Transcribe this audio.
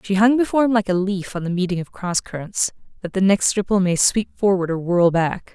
She hung before him like a leaf on the meeting of cross-currents, that the next ripple may sweep forward or whirl back.